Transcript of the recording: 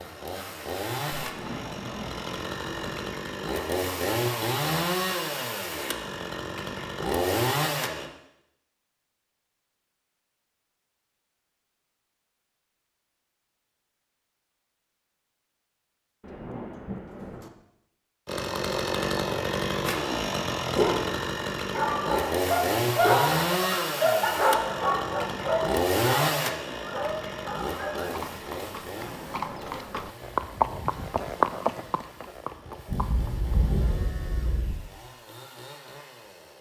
(no speech)